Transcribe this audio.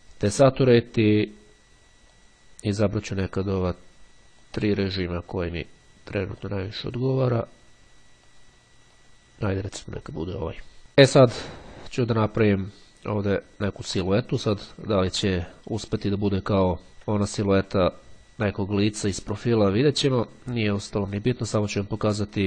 desaturati. Izabrat ću nekad ova 3 režima koji mi trenutno najviše odgovara. Ajde, recimo neka bude ovaj. Sad ću da napravim ovdje neku siluetu. Sad, da li će uspjeti da bude kao ona silueta nekog lica iz profila, vidjet ćemo. Nije ostalo ni bitno, samo ću vam pokazati